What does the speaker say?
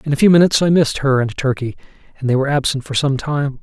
In a few minutes I missed her and Turkey, and they were absent for some time.